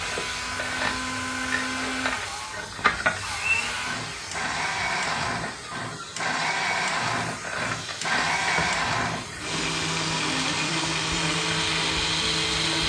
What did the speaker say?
(no speech)